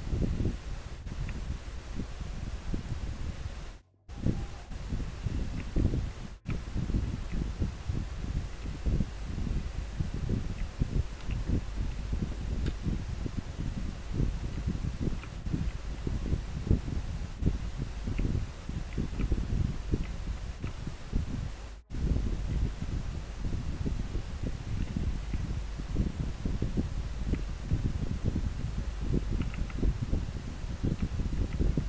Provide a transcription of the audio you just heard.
(no speech)